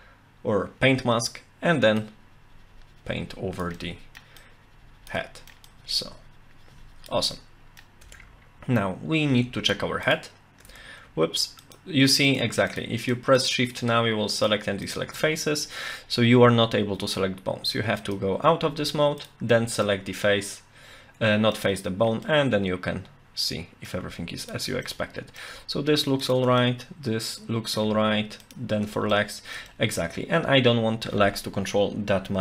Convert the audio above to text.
or paint mask, and then paint over the head. So awesome. Now we need to check our head. Whoops. You see exactly, if you press Shift now, you will select and deselect faces, so you are not able to select bones. You have to go out of this mode, then select the face, not face the bone, and then you can see if everything is as you expected. So this looks all right, this looks all right. Then for legs, exactly, and I don't want legs to control that much